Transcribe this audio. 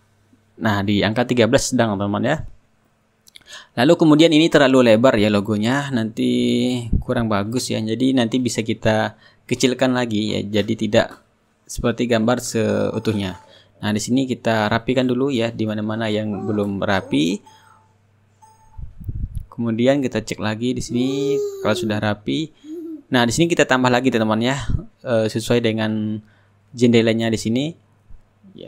Nah, di angka 13 sedang teman-teman ya. Lalu kemudian ini terlalu lebar ya logonya, nanti kurang bagus ya. Jadi nanti bisa kita kecilkan lagi ya, jadi tidak seperti gambar seutuhnya. Nah, di sini kita rapikan dulu ya, di mana-mana yang belum rapi. Kemudian kita cek lagi di sini kalau sudah rapi. Nah, di sini kita tambah lagi teman-teman ya, sesuai dengan jendelanya di sini. Ya.